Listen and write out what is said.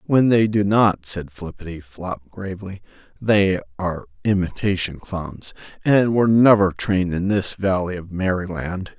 "When they do not," said Flippity-Flop gravely, "they are imitation clones, and were never trained in this valley of Merryland."